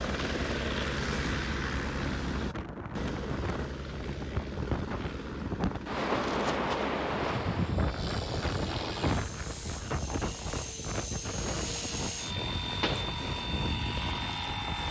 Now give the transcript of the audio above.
(no speech)